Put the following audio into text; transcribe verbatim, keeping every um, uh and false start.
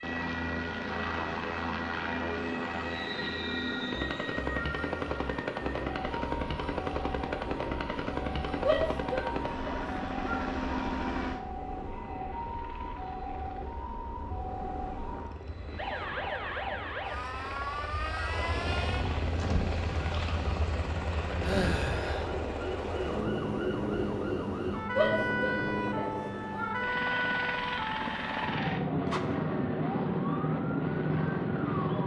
(no speech)